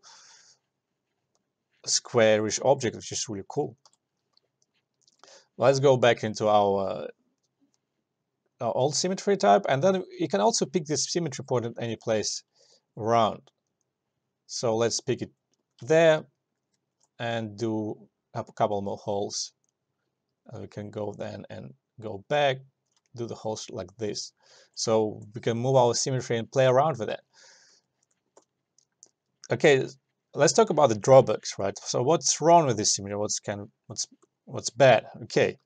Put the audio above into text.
squarish object, which is really cool. Let's go back into our old symmetry type, and then you can also pick this symmetry point at any place around. So let's pick it there and do a couple more holes. And we can go then and go back, do the holes like this. So we can move our symmetry and play around with it. Okay, let's talk about the drawbacks, right? So what's wrong with this symmetry? What's bad? Okay,